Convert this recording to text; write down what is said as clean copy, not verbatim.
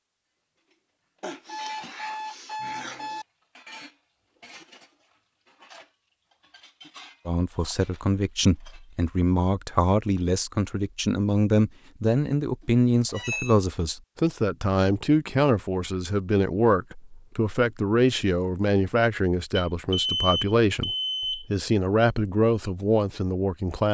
For settled conviction, and remarked hardly less contradiction among them than in the opinions of the philosophers. Since that time, two counterforces have been at work to affect the ratio of manufacturing establishments to population. It has seen a rapid growth of wants in the working class.